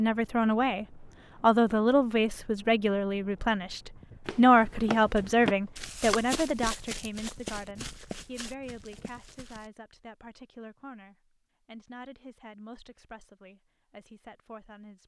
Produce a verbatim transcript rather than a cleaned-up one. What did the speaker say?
never thrown away, although the little vase was regularly replenished. Nor could he help observing that whenever the doctor came into the garden, he invariably cast his eyes up to that particular corner, and nodded his head most expressively as he set forth on his